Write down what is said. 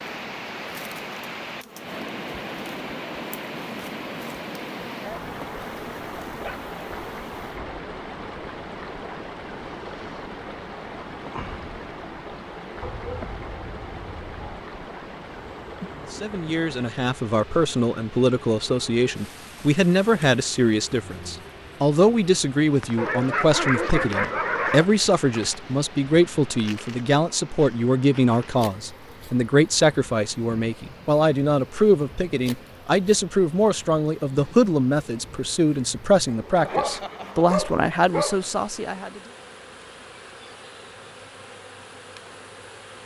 7.5 years of our personal and political association, we had never had a serious difference. Although we disagree with you on the question of picketing, every suffragist must be grateful to you for the gallant support you are giving our cause and the great sacrifice you are making. While I do not approve of picketing, I disapprove more strongly of the hoodlum methods pursued in suppressing the practice. The last one I had was so saucy I had to do